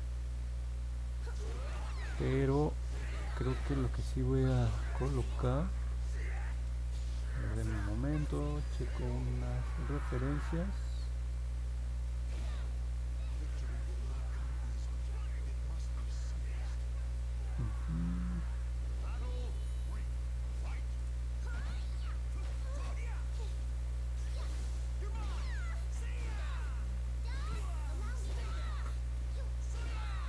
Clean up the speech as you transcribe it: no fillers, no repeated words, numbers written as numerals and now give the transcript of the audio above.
Pero creo que lo que sí voy a colocar, en un momento, checo unas referencias.